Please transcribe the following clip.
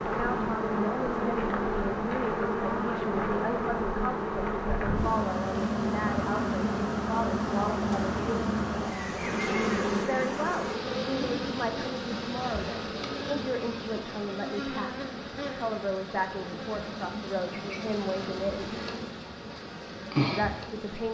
Now Father, the only steady remedy is serious expectation of the unpleasant consequences that would follow on this mad outburst of your father to all his other children. Very well. We will receive my permission tomorrow then. Hold your insolent tongue and let me pass. Tulliver was backing his horse across the road to hear him wave him in. Thus, with the pain